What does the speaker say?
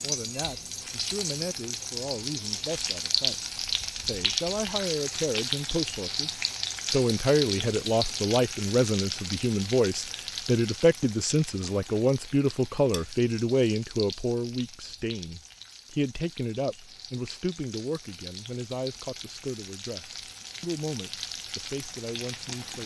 More than that, Monsieur Manette is, for all reasons, best out of sight. Say, shall I hire a carriage and post horses? So entirely had it lost the life and resonance of the human voice that it affected the senses like a once beautiful color faded away into a poor, weak stain. He had taken it up and was stooping to work again when his eyes caught the skirt of her dress. For a moment, the face that I once knew so